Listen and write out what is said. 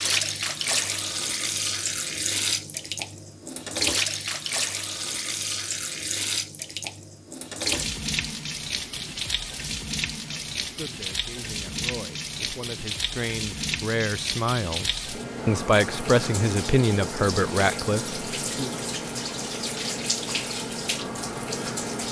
Stood there gazing at Roy with one of his strange, rare smiles, by expressing his opinion of Herbert Ratcliffe.